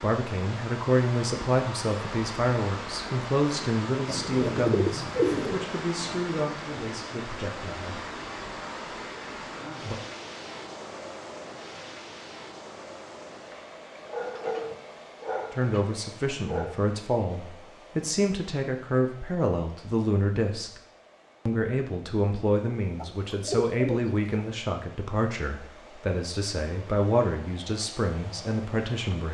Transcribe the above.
Barbicane had accordingly supplied himself with these fireworks, enclosed in little steel gummies, which could be screwed onto the base of the projectile. Turned over sufficiently for its fall, it seemed to take a curve parallel to the lunar disk. We were able to employ the means which had so ably weakened the shock at departure, that is to say, by water used as springs and the partition break.